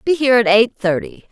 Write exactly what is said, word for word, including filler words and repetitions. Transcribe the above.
Be here at eight thirty.